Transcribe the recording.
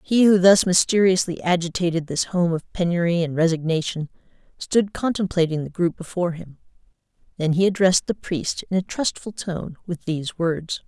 He who thus mysteriously agitated this home of penury and resignation stood contemplating the group before him. Then he addressed the priest in a trustful tone with these words.